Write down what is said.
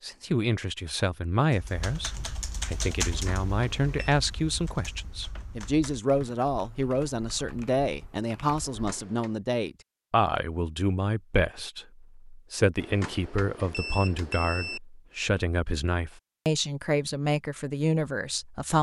Since you interest yourself in my affairs, I think it is now my turn to ask you some questions. If Jesus rose at all, he rose on a certain day, and the apostles must have known the date. I will do my best, said the innkeeper of the Pont du Gard, shutting up his knife. Nation craves a maker for the universe, a